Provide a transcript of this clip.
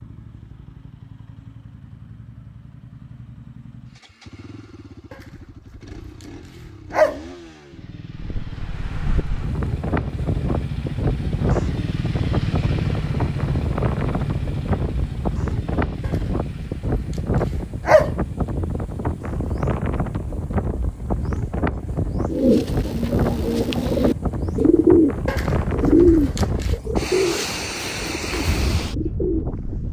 (no speech)